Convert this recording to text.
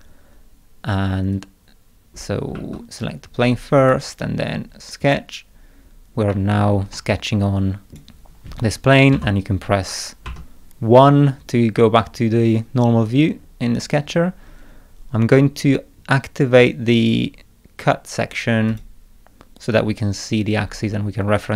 And so select the plane first and then sketch. We're now sketching on this plane, and you can press 1 to go back to the normal view in the sketcher. I'm going to activate the cut section so that we can see the axes and we can reference